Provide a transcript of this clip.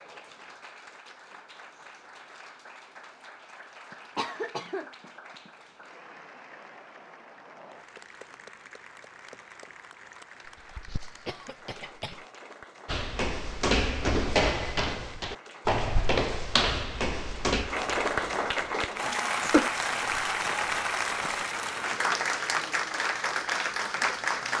(no speech)